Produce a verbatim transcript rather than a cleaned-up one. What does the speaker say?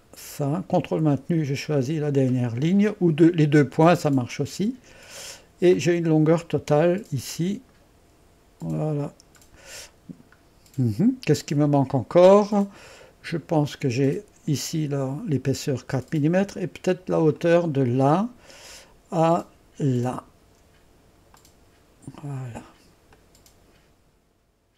ça, contrôle maintenu, je choisis la dernière ligne, ou de, les deux points, ça marche aussi. Et j'ai une longueur totale ici. Voilà. Mmh. Qu'est-ce qui me manque encore? Je pense que j'ai ici l'épaisseur quatre millimètres et peut-être la hauteur de là à là. Voilà.